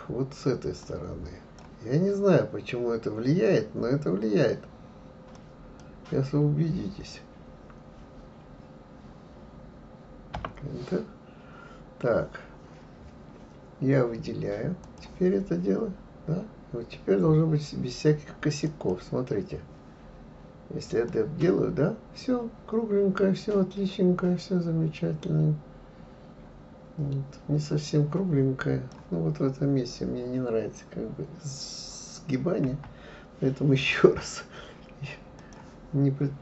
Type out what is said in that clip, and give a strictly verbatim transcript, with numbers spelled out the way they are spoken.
вот с этой стороны. Я не знаю, почему это влияет, но это влияет. Сейчас вы убедитесь. Это. Так. Я выделяю теперь это дело. Да? Вот теперь должно быть без всяких косяков. Смотрите. Если я это делаю, да? Все кругленькое, все отличненькое, все замечательно. Вот. Не совсем кругленькое. Ну вот в этом месте мне не нравится как бы сгибание. Поэтому еще раз. Не,